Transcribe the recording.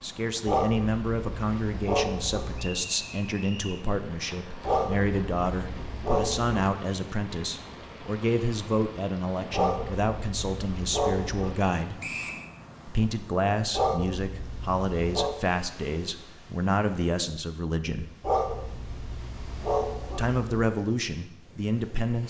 Scarcely any member of a congregation of separatists entered into a partnership, married a daughter, put a son out as apprentice, or gave his vote at an election without consulting his spiritual guide. Painted glass, music, holidays, fast days were not of the essence of religion. Time of the Revolution, the independence